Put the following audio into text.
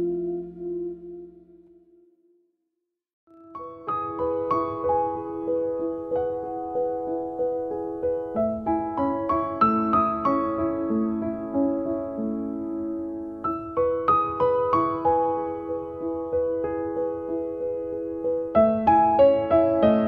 (no speech)